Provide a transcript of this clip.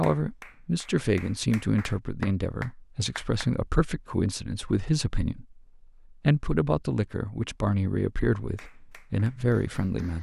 However, Mr. Fagin seemed to interpret the endeavor as expressing a perfect coincidence with his opinion, and put about the liquor which Barney reappeared with in a very friendly manner.